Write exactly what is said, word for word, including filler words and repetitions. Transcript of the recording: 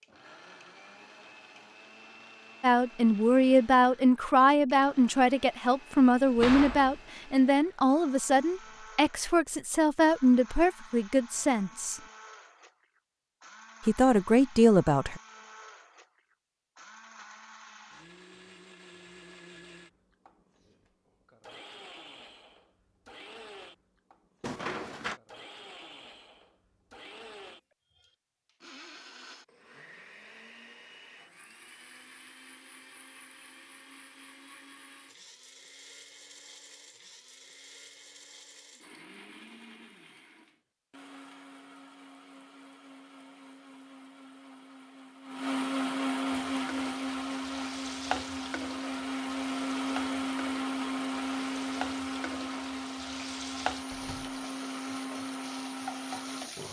Out and worry about and cry about and try to get help from other women about, and then, all of a sudden, X works itself out into perfectly good sense. He thought a great deal about her.